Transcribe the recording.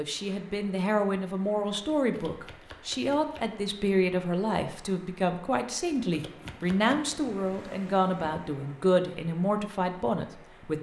She had been the heroine of a moral storybook. She ought at this period of her life to have become quite saintly, renounced the world and gone about doing good in a mortified bonnet,